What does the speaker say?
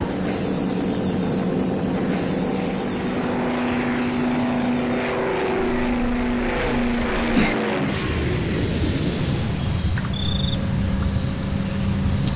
(no speech)